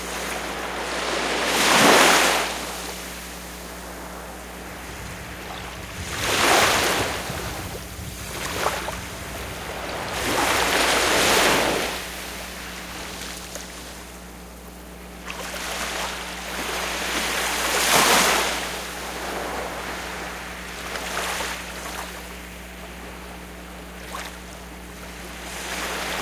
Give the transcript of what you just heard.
(no speech)